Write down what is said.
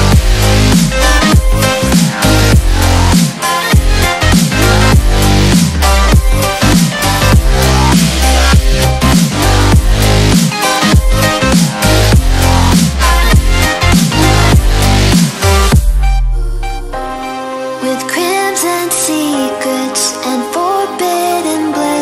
(no speech)